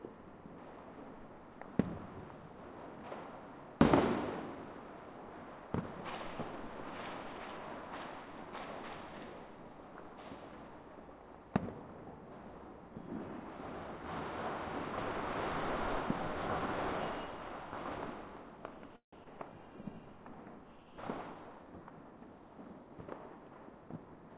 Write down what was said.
(no speech)